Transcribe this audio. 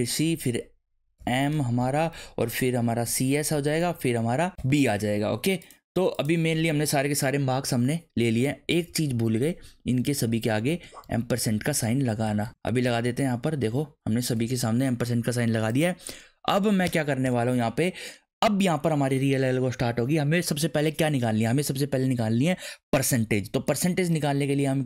C, फिर M हमारा, और फिर हमारा CS हो जाएगा, फिर हमारा B आ जाएगा। ओके, तो अभी मेनली हमने सारे के सारे मार्क्स हमने ले लिए। एक चीज़ भूल गए, इनके सभी के आगे %, का साइन लगाना। अभी लगा देते हैं यहाँ पर। देखो हमने सभी के सामने %, का साइन लगा दिया है। अब मैं क्या करने वाला हूँ यहाँ पे, अब यहाँ पर हमारी रियल एल्गो स्टार्ट होगी। हमें सबसे पहले क्या निकालनी है, हमें सबसे पहले निकालनी है परसेंटेज। तो परसेंटेज निकालने के लिए हम